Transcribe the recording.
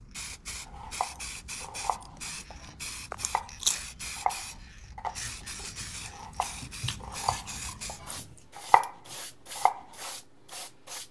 (no speech)